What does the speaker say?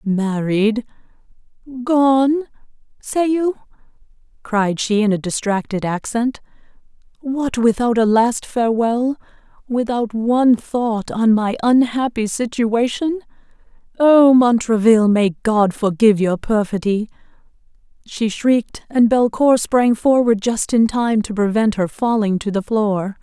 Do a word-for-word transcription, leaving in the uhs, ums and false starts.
Married? Gone, say you? Cried she in a distracted accent. What, without a last farewell? Without one thought on my unhappy situation? Oh, Montraville, may God forgive your perfidy! She shrieked, and Belcour sprang forward just in time to prevent her falling to the floor.